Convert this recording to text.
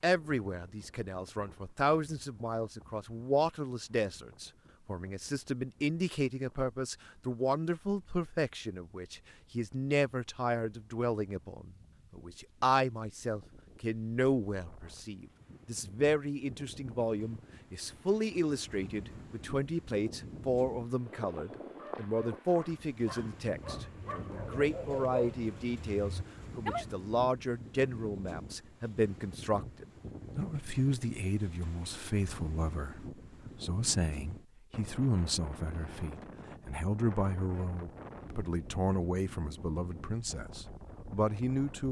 Everywhere, these canals run for thousands of miles across waterless deserts, forming a system and indicating a purpose, the wonderful perfection of which he is never tired of dwelling upon, but which I myself can nowhere perceive. This very interesting volume is fully illustrated with 20 plates, 4 of them colored, and more than 40 figures in the text, showing a great variety of details from which the larger general maps have been constructed. Don't refuse the aid of your most faithful lover. So saying, he threw himself at her feet and held her by her robe, purposely torn away from his beloved princess. But he knew too